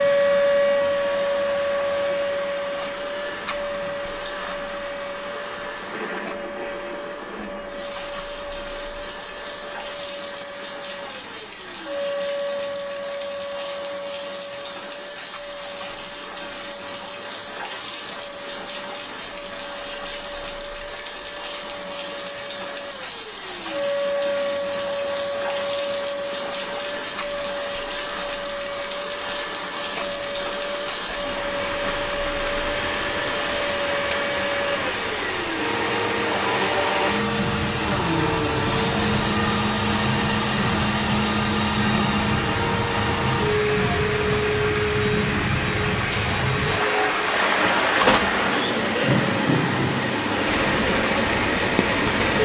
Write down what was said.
(no speech)